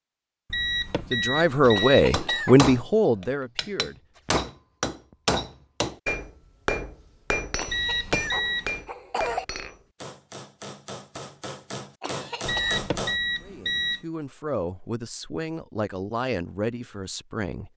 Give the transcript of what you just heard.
to drive her away, when behold, there appeared to and fro with a swing like a lion ready for a spring.